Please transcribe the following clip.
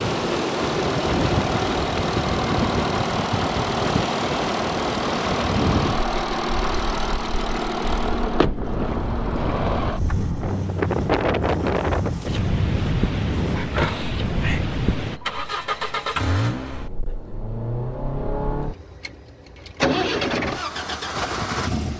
(no speech)